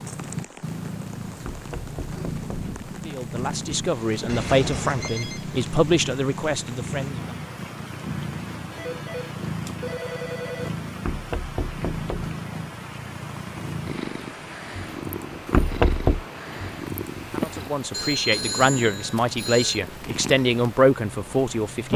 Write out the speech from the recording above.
The Last Discoveries and the Fate of Franklin is published at the request of the Friends. I cannot at once appreciate the grandeur of this mighty glacier, extending unbroken for 40 or 50